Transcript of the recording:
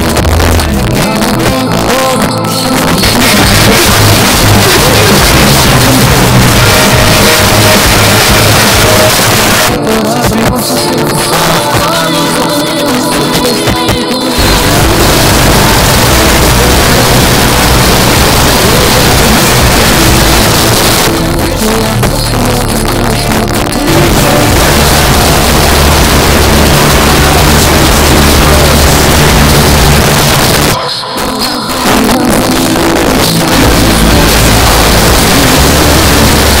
(no speech)